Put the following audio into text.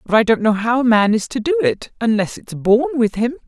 But I don't know how a man is to do it, unless it's born with him.